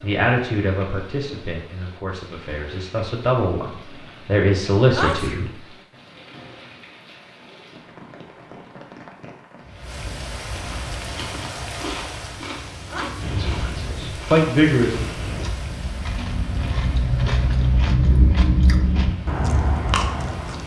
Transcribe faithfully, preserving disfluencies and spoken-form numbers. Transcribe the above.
The attitude of a participant in the course of affairs is thus a double one. There is solicitude, quite vigorous.